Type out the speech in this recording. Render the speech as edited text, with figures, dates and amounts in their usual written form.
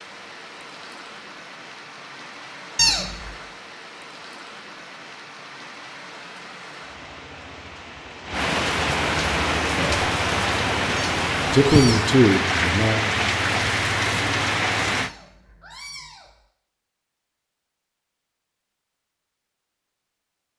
Dipping tube now.